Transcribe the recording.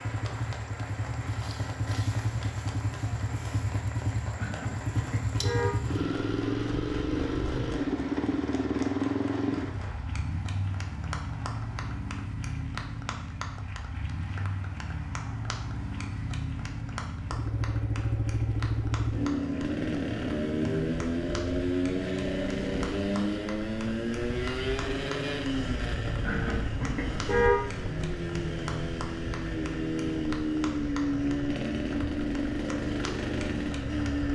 (no speech)